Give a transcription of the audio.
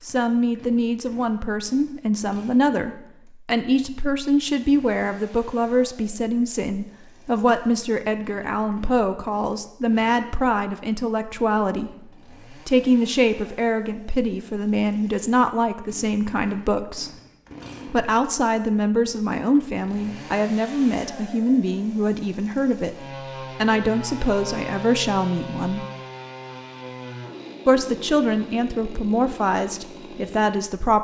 Some meet the needs of one person and some of another, and each person should beware of the book lover's besetting sin, of what Mr. Edgar Allan Poe calls the mad pride of intellectuality, taking the shape of arrogant pity for the man who does not like the same kind of books. But outside the members of my own family, I have never met a human being who had even heard of it, and I don't suppose I ever shall meet one. Of course, the children anthropomorphized, if that is the proper